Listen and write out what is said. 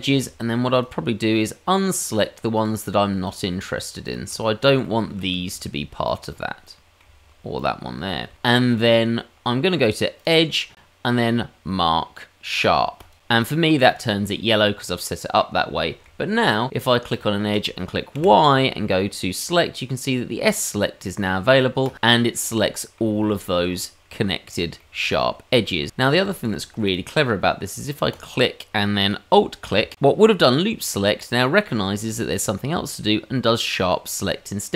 and then what I'd probably do is unselect the ones that I'm not interested in. So I don't want these to be part of that, or that one there. And then I'm going to go to Edge and then Mark Sharp. And for me that turns it yellow because I've set it up that way. But now if I click on an edge and click Y and go to select, you can see that the S select is now available and it selects all of those connected sharp edges. Now the other thing that's really clever about this is if I click and then alt click, what would have done loop select now recognizes that there's something else to do and does sharp select instead.